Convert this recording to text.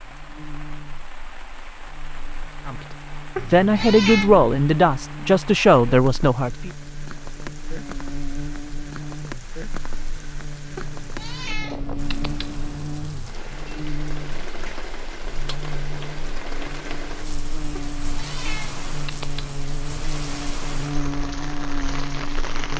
Then I had a good roll in the dust, just to show there was no heartbeat.